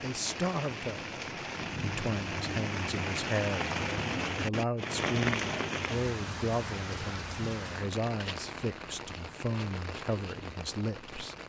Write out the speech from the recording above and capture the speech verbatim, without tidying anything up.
They starved her. He twined his hands in his hair. The loud scream rolled groveling upon the floor, his eyes fixed and foam covering his lips.